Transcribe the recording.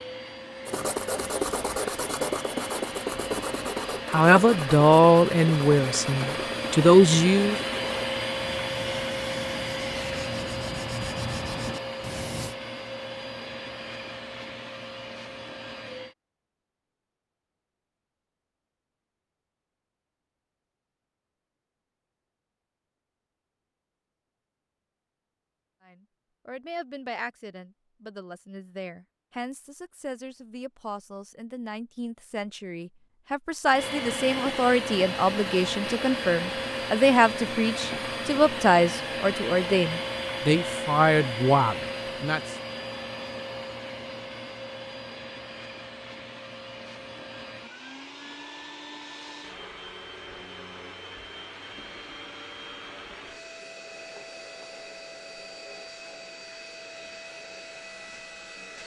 However dull and wearisome to those years, or it may have been by accident, but the lesson is there. Hence, the successors of the apostles in the 19th century have precisely the same authority and obligation to confirm as they have to preach, to baptize, or to ordain. They fired water, not...